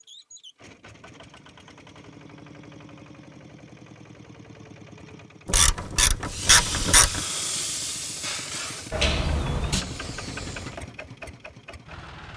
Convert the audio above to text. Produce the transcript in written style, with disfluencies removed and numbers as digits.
(no speech)